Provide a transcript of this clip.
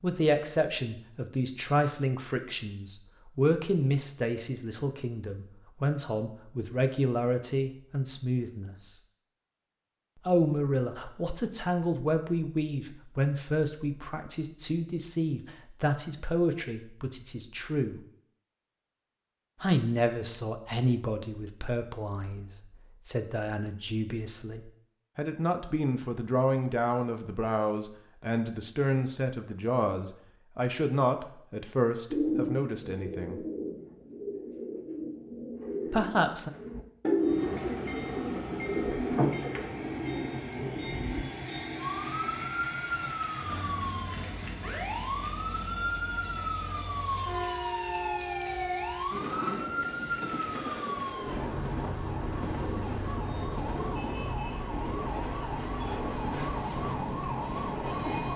With the exception of these trifling frictions, work in Miss Stacy's little kingdom went on with regularity and smoothness. Oh, Marilla, what a tangled web we weave when first we practice to deceive. That is poetry, but it is true. I never saw anybody with purple eyes, said Diana dubiously. Had it not been for the drawing down of the brows and the stern set of the jaws, I should not, at first, have noticed anything. Perhaps.